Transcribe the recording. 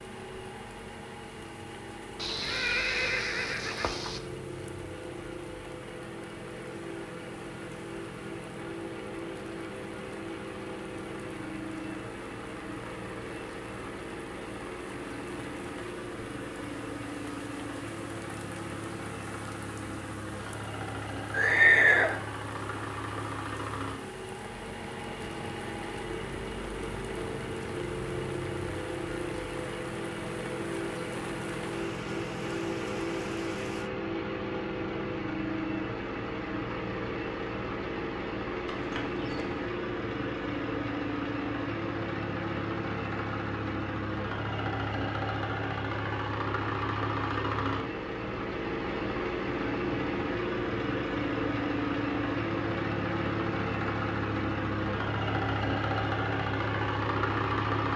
(no speech)